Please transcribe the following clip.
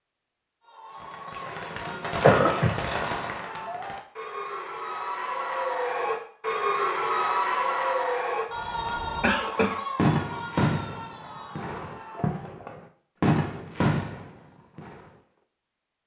(no speech)